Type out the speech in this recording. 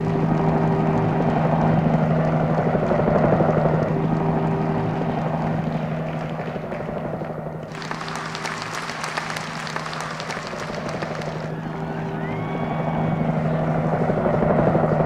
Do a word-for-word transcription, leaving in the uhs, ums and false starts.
(no speech)